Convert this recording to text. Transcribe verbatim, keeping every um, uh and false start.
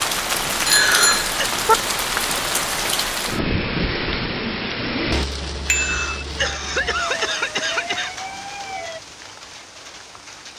(no speech)